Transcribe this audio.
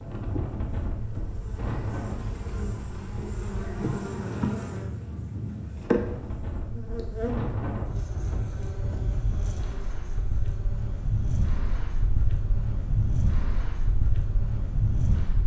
(no speech)